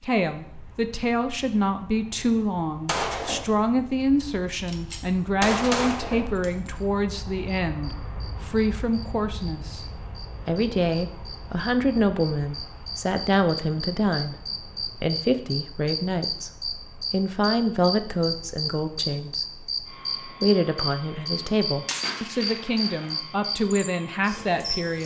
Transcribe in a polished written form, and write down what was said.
Tail. The tail should not be too long, strong at the insertion and gradually tapering towards the end, free from coarseness. Every day 100 noblemen sat down with him to dine, and 50 brave knights, in fine velvet coats and gold chains, waited upon him at his table. Of the kingdom, up to within half that period,